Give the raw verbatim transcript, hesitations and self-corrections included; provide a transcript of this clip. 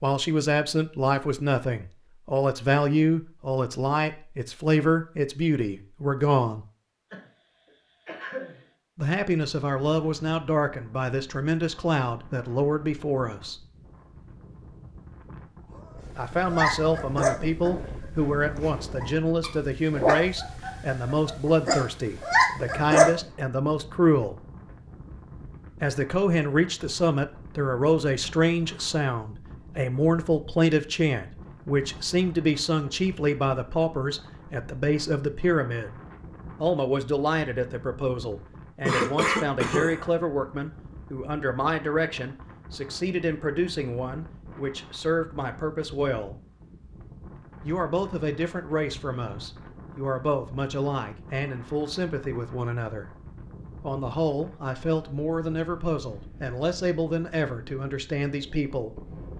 While she was absent, life was nothing. All its value, all its light, its flavor, its beauty were gone. The happiness of our love was now darkened by this tremendous cloud that lowered before us. I found myself among a people who were at once the gentlest of the human race and the most bloodthirsty, the kindest and the most cruel. As the Kohen reached the summit, there arose a strange sound, a mournful plaintive chant, which seemed to be sung chiefly by the paupers at the base of the pyramid. Alma was delighted at the proposal, and at once found a very clever workman who, under my direction, succeeded in producing one which served my purpose well. You are both of a different race from us. You are both much alike and in full sympathy with one another. On the whole, I felt more than ever puzzled and less able than ever to understand these people.